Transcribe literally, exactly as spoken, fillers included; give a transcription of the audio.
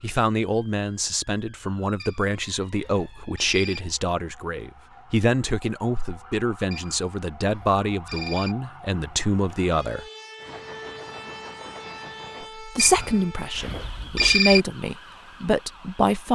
He found the old man suspended from one of the branches of the oak which shaded his daughter's grave. He then took an oath of bitter vengeance over the dead body of the one and the tomb of the other. The second impression which she made on me, but by far